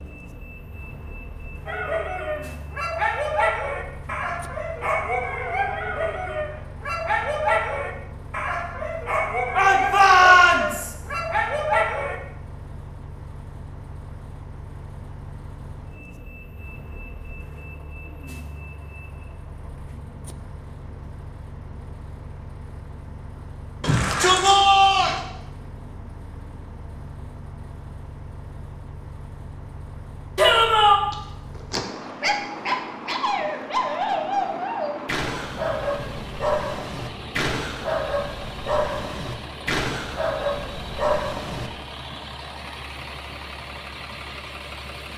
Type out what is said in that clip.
(no speech)